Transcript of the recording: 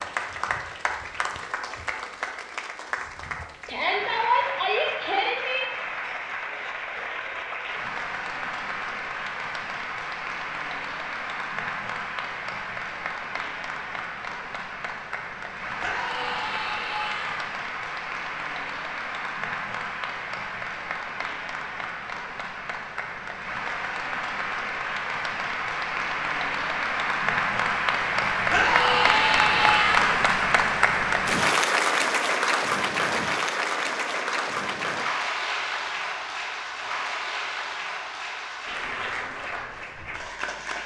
Are you kidding me?